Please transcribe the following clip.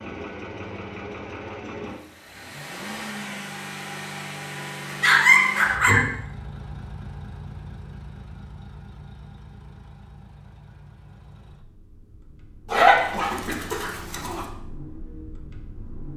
(no speech)